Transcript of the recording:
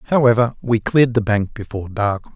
However, we cleared the bank before dark.